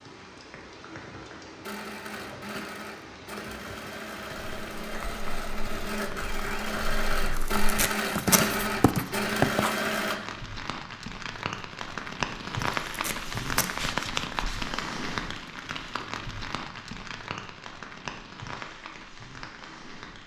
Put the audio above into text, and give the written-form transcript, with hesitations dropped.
(no speech)